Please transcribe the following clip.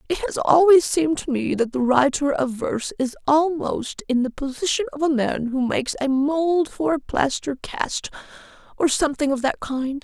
It has always seemed to me that the writer of verse is almost in the position of a man who makes a mold for a plaster cast, or something of that kind.